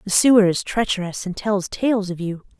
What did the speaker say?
The sewer is treacherous and tells tales of you.